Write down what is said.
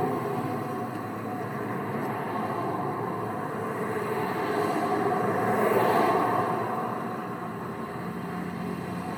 (no speech)